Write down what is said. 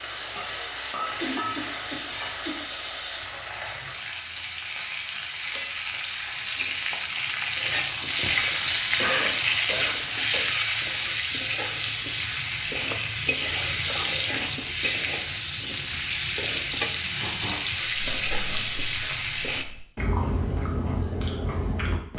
(no speech)